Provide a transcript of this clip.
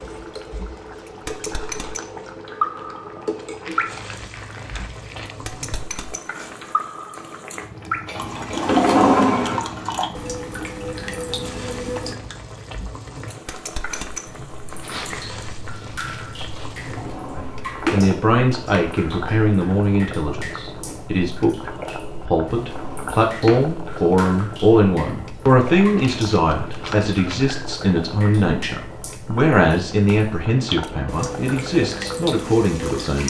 In their brain's ache in preparing the morning intelligence. It is book, pulpit, platform, forum, all in one. For a thing is desired, as it exists in its own nature, whereas in the apprehensive power it exists not according to its own